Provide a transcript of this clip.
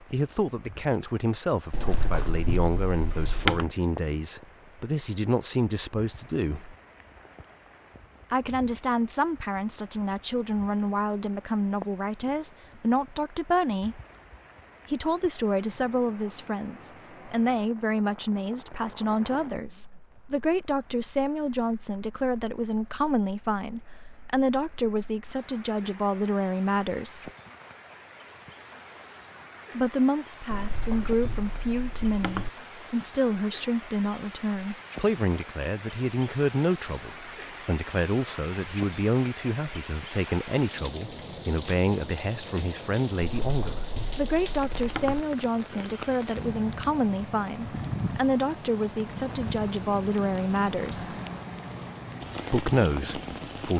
He had thought that the Count would himself have talked about Lady Ongar and those Florentine days, but this he did not seem disposed to do. I can understand some parents letting their children run wild and become novel writers, but not Dr. Burney. He told the story to several of his friends, and they, very much amazed, passed it on to others. The great Dr. Samuel Johnson declared that it was uncommonly fine, and the doctor was the accepted judge of all literary matters. But the months passed and grew from few to many, and still her strength did not return. Clavering declared that he had incurred no trouble, and declared also that he would be only too happy to have taken any trouble in obeying a behest from his friend Lady Ongar. The great Dr. Samuel Johnson declared that it was uncommonly fine, and the doctor was the accepted judge of all literary matters. Hook knows, for